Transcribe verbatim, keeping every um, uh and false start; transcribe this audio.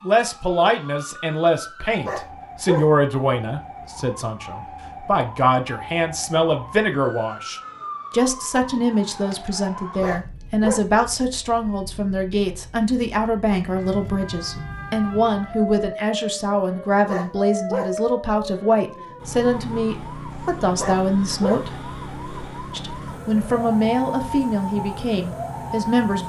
Less politeness and less paint, Senora Duena, said Sancho. By God, your hands smell of vinegar wash. Just such an image those presented there, and as about such strongholds from their gates unto the outer bank are little bridges. And one, who with an azure sow and graven emblazoned had his little pouch of white, said unto me, What dost thou in this mote? When from a male a female he became, his members